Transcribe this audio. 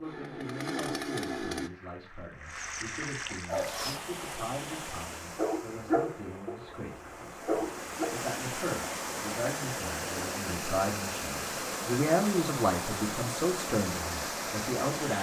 Life's partner. We should have seen that each of the 5 of time there was no feeling of disgrace. But that in the first, regarding the man in the driving machine, the realities of life had become so stern to him that the outward